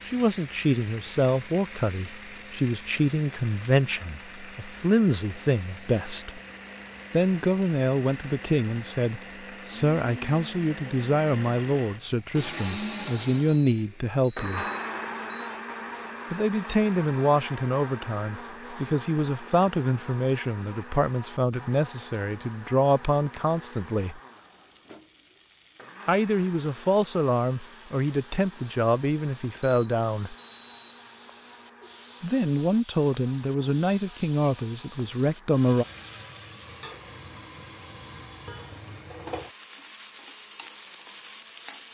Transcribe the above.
She wasn't cheating herself or Cutty. She was cheating convention, a flimsy thing at best. Then Gouvernail went to the king and said, Sir, I counsel you to desire my lord, Sir Tristram, as in your need, to help you. But they detained him in Washington overtime because he was a fount of information the departments found it necessary to draw upon constantly. Either he was a false alarm or he'd attempt the job even if he fell down. Then one told him there was a knight of King Arthur's that was wrecked on the rock.